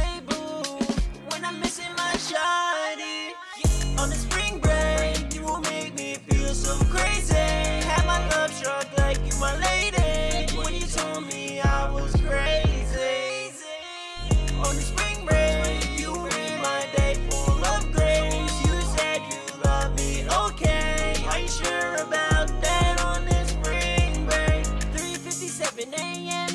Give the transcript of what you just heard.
Hey boo, when I'm missing my shawty on the spring break, you will make me feel so crazy. Had my love struck like you my lady when you told me I was crazy. On the spring break, you made my day full of grace. You said you love me, okay? Are you sure about that? On this spring break, 3:57 a.m.